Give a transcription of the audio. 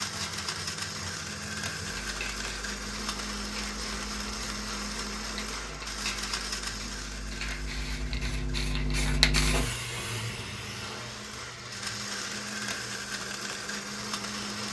(no speech)